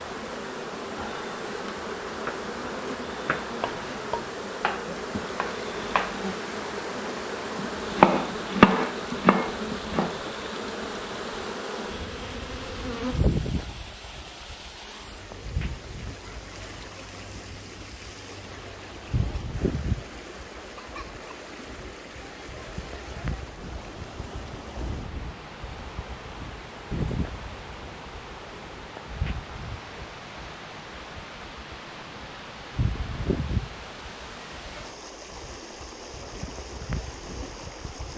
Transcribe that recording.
(no speech)